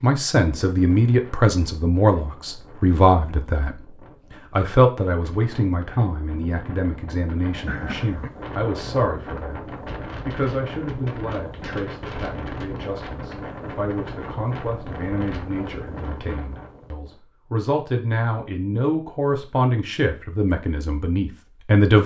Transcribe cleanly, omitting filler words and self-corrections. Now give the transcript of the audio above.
My sense of the immediate presence of the Morlocks revived at that. I felt that I was wasting my time in the academic examination of machinery. I was sorry for that, because I should have been glad to trace the path of readjustments by which the conquest of animated nature had been attained. Resulted now in no corresponding shift of the mechanism beneath, and the